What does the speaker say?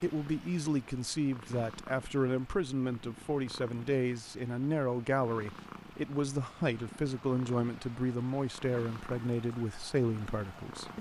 It will be easily conceived that, after an imprisonment of 47 days in a narrow gallery, it was the height of physical enjoyment to breathe a moist air impregnated with saline particles.